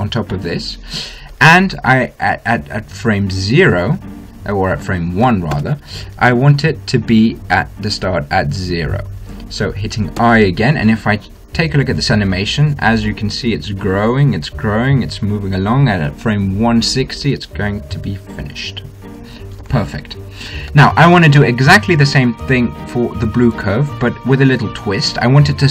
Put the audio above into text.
on top of this, and at frame 0, or at frame 1 rather, I want it to be at the start at 0. So hitting I again, and if I take a look at this animation, as you can see, it's growing, it's moving along, and at frame 160 it's going to be finished. Perfect. Now I want to do exactly the same thing for the blue curve, but with a little twist. I want it to